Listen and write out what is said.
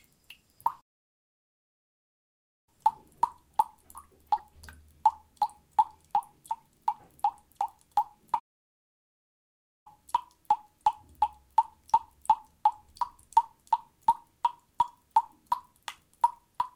(no speech)